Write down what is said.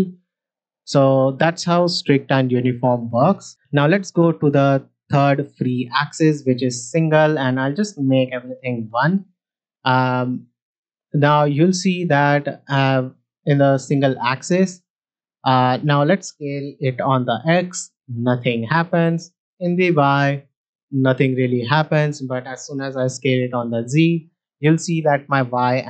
So that's how strict and uniform works. Now let's go to the third free axis, which is single, and I'll just make everything 1. Now you'll see that in the single axis, now let's scale it on the X, nothing happens. In the Y, nothing really happens, but as soon as I scale it on the Z, you'll see that my Y